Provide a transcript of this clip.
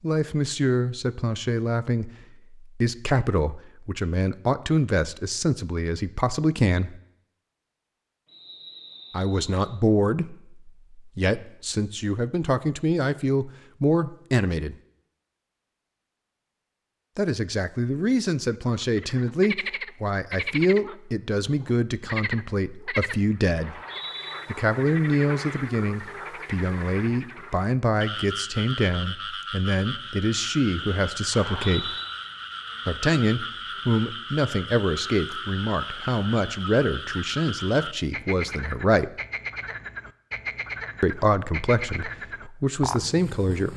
"Life, monsieur," said Planchet, laughing, "is capital, which a man ought to invest as sensibly as he possibly can." I was not bored, yet, since you have been talking to me, I feel more animated. "That is exactly the reason," said Planchet timidly, "why I feel it does me good to contemplate a few dead. The cavalier kneels at the beginning, the young lady by and by gets tamed down, and then it is she who has to supplicate." D'Artagnan, whom nothing ever escaped, remarked how much redder Truchen's left cheek was than her right. Very odd complexion, which was the same color as your